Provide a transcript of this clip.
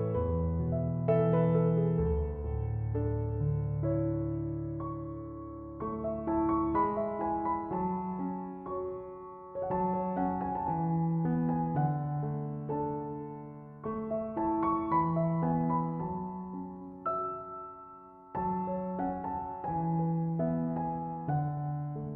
(no speech)